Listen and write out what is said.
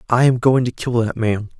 I am going to kill that man.